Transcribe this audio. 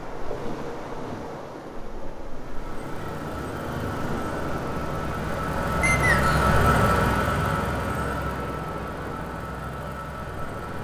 (no speech)